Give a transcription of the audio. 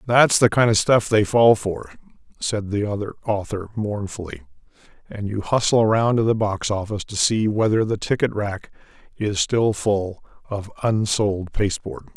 "That's the kind of stuff they fall for," said the other author mournfully. And you hustle around to the box office to see whether the ticket rack is still full of unsold pasteboard.